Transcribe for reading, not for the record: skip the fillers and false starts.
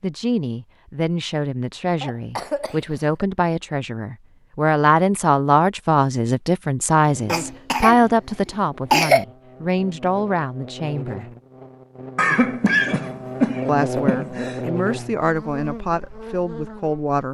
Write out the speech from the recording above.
The genie then showed him the treasury, which was opened by a treasurer, where Aladdin saw large vases of different sizes, piled up to the top with money, ranged all round the chamber. Glassware. Immerse the article in a pot filled with cold water.